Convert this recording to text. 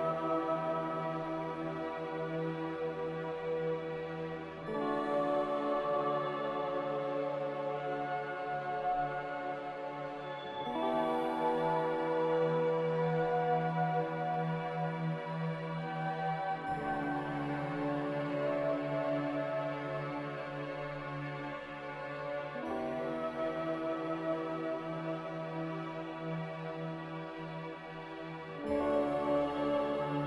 (no speech)